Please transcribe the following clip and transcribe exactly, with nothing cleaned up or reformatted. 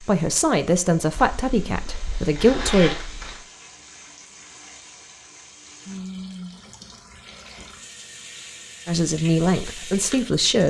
By her side there stands a fat tabby cat with a gilt toad. Trousers of knee length and sleeveless shirt